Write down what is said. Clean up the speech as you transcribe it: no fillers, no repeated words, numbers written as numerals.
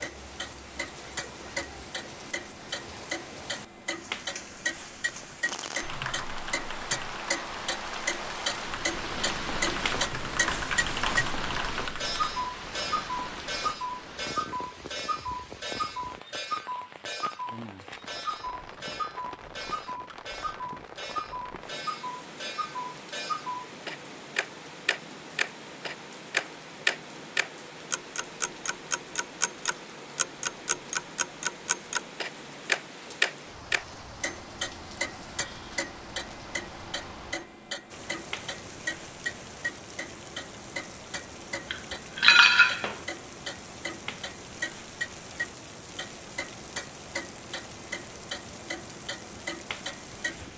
(no speech)